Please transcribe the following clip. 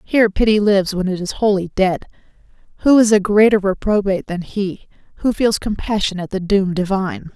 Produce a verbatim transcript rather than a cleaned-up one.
Here pity lives when it is wholly dead. Who is a greater reprobate than he, who feels compassion at the doom divine?